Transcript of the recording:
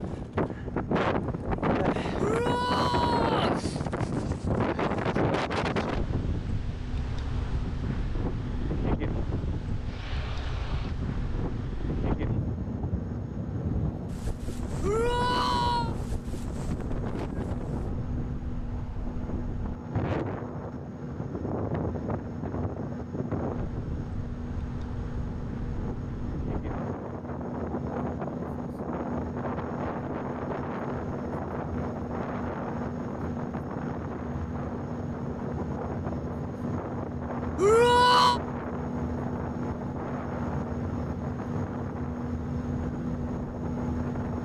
(no speech)